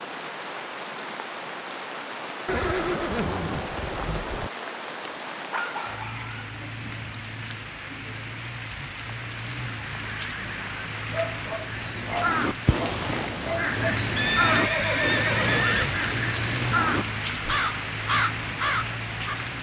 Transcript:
(no speech)